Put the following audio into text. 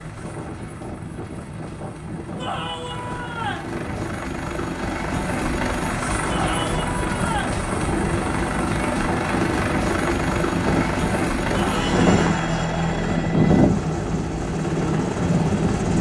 (no speech)